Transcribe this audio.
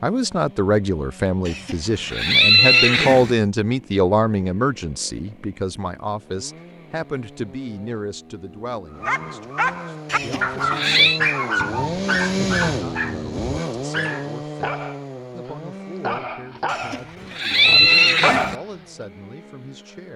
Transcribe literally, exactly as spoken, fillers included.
I was not the regular family physician and had been called in to meet the alarming emergency because my office happened to be nearest to the dwelling. The officer said, followed suddenly from his chair.